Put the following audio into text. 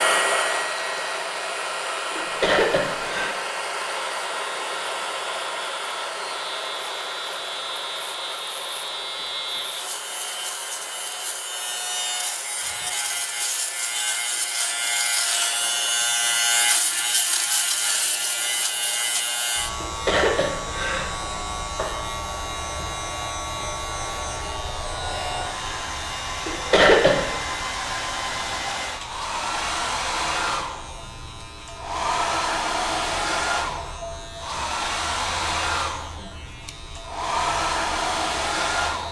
(no speech)